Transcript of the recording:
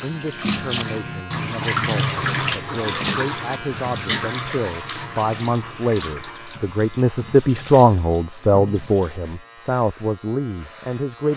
In this determination, he never faltered, but drove straight at his object until, 5 months later, the great Mississippi stronghold fell before him. South was Lee and his great